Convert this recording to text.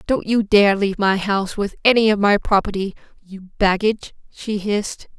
Don't you dare leave my house with any of my property, you baggage, she hissed.